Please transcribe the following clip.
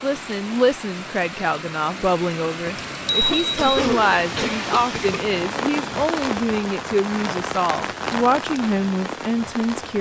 "Listen, listen," cried Kalganov, bubbling over. "If he's telling lies, as he often is, he is only doing it to amuse us all." Watching him with intense curiosity.